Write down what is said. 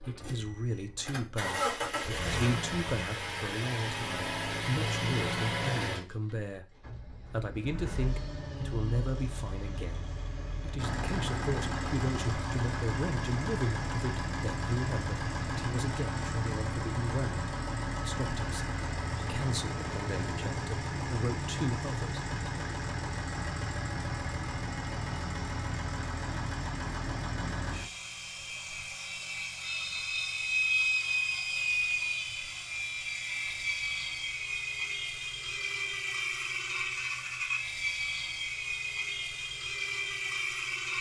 It is really too bad. It has been too bad for a long time, much worse than anyone can bear. And I begin to think it will never be fine again. It is the case, of course, with those who have to let their rage and living out of it, then who remember that he was again treading on forbidden ground, stopped himself, cancelled the condemned chapter, and wrote 2 others.